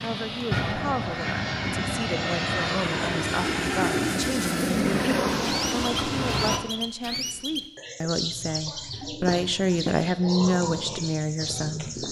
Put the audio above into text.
However, he was a powerful woman and succeeded when for a moment I was off my guard, changing me, and like he was left in an enchanted sleep. I what you say, but I assure you that I have no wish to marry your son.